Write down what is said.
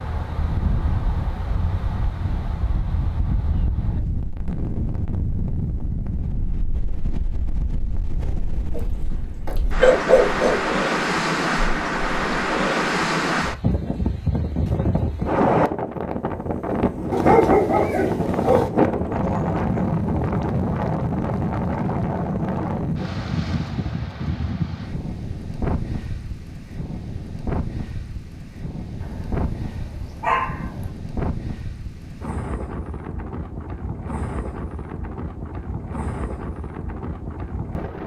(no speech)